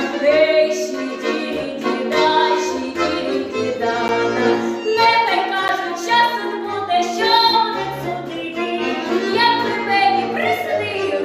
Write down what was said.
(no speech)